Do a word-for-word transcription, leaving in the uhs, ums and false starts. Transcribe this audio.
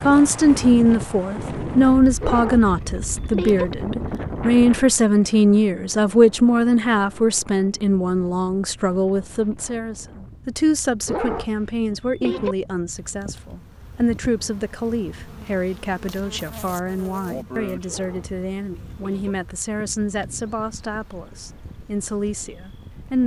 Constantine the Fourth, known as Pogonatus the Bearded, reigned for seventeen years, of which more than half were spent in one long struggle with the Saracens. The two subsequent campaigns were equally unsuccessful, and the troops of the Caliph harried Cappadocia far and wide. He had deserted to the enemy when he met the Saracens at Sebastopolis in Cilicia,